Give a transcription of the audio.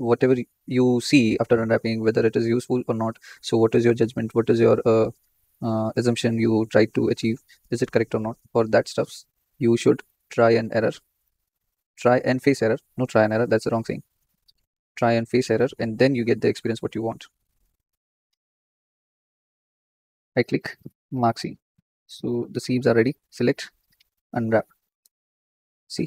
whatever you see after unwrapping, whether it is useful or not. So what is your judgment? What is your assumption you try to achieve? Is it correct or not? For that stuffs, you should try and face error. No, try and error, that's the wrong thing. Try and face error, and then you get the experience what you want. I click mark seam. So the seams are ready. Select, unwrap. See,